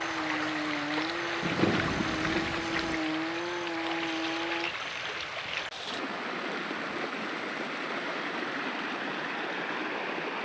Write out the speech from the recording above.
(no speech)